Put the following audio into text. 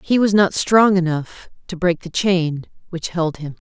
He was not strong enough to break the chain which held him.